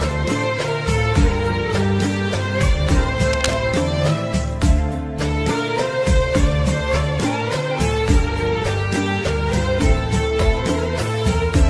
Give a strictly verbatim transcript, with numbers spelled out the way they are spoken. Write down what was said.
(no speech)